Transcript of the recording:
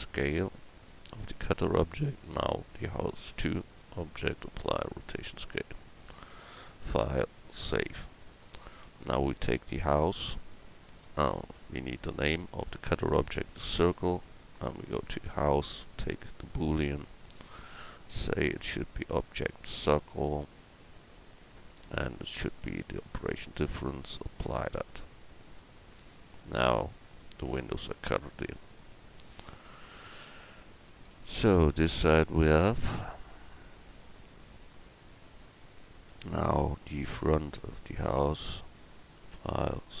scale of the cutter object. Now the house 2 object, apply rotation scale. File, save. Now we take the house. We need the name of the cutter object, the circle, and we go to house, take the boolean, say it should be object circle, and it should be the operation difference, apply that. Now the windows are cutted in. So this side we have now the front of the house, file,